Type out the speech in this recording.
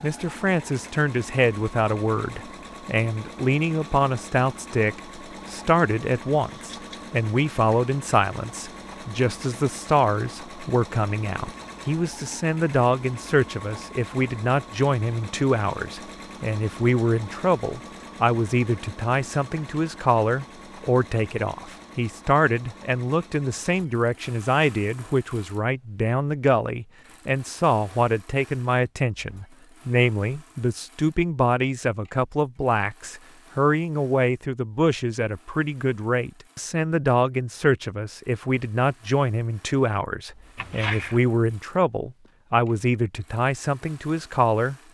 Mr. Francis turned his head without a word, and, leaning upon a stout stick, started at once, and we followed in silence, just as the stars were coming out. He was to send the dog in search of us if we did not join him in 2 hours, and if we were in trouble, I was either to tie something to his collar or take it off. He started and looked in the same direction as I did, which was right down the gully, and saw what had taken my attention, namely, the stooping bodies of a couple of blacks hurrying away through the bushes at a pretty good rate. Send the dog in search of us if we did not join him in 2 hours, and if we were in trouble, I was either to tie something to his collar